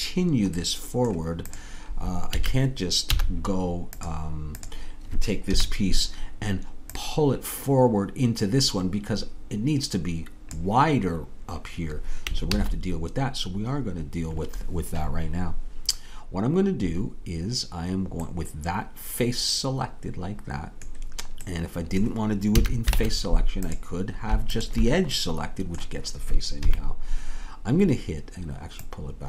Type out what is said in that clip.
continue this forward, I can't just go take this piece and pull it forward into this one, because it needs to be wider up here. So we're gonna have to deal with that. So we are going to deal with that right now. What I'm going to do is I am going with that face selected like that. And if I didn't want to do it in face selection, I could have just the edge selected, which gets the face anyhow. I'm going to hit, I'm going to actually pull it back.